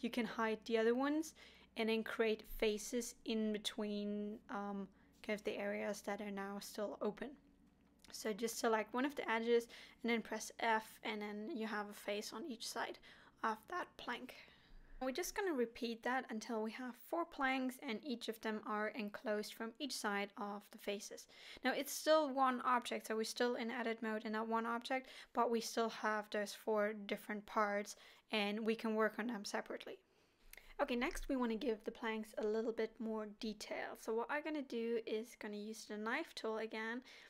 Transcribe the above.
you can hide the other ones and then create faces in between kind of the areas that are now still open. So just select one of the edges and then press F, and then you have a face on each side of that plank. We're just going to repeat that until we have 4 planks and each of them are enclosed from each side of the faces. Now it's still one object, so we're still in edit mode in that one object, but we still have those 4 different parts and we can work on them separately. Okay, next we want to give the planks a little bit more detail. So what I'm going to do is going to use the knife tool again,